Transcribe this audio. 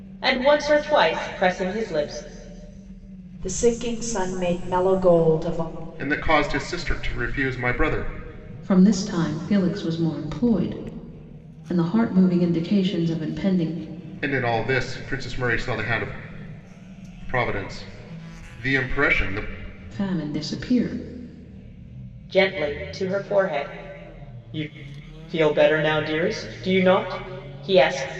and once or twice pressing his lips. The sinking sun made mellow gold of all. And that caused his sister to refuse my brother. From this time, Felix was more employed, and the heart-moving indications of impending. And in all this, Princess Mary saw the hand of Providence. The impression, the famine disappeared. Gently to her forehead. You feel better now, dearest, do you not? He asked